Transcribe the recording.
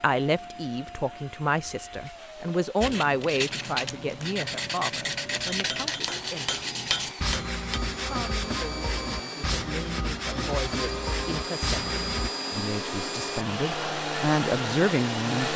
I left Eve talking to my sister, and was on my way to try to get near her father, when the Countess entered. Charming old woman who had known me from boyhood intercepted. The village was disbanded, and observing women